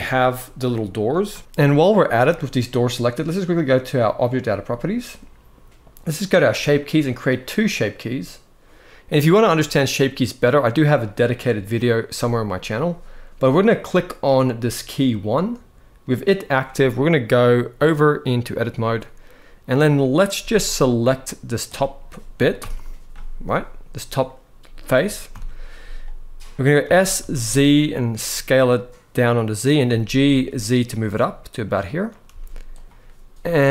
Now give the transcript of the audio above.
have the little doors. And while we're at it with these doors selected, let's just quickly go to our object data properties. Let's just go to our shape keys and create 2 shape keys. And if you want to understand shape keys better, I do have a dedicated video somewhere on my channel, but we're going to click on this key 1. With it active, we're going to go over into edit mode, and then let's just select this top bit, right? This top face. We're going to go S, Z and scale it down onto Z, and then G, Z to move it up to about here. And